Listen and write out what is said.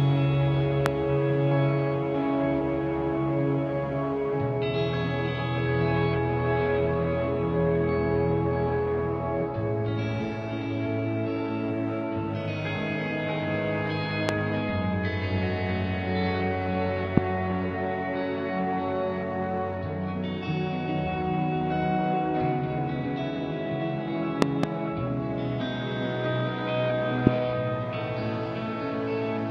(no speech)